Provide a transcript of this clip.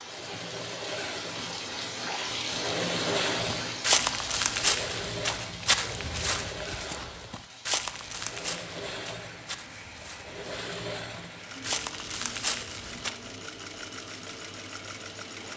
(no speech)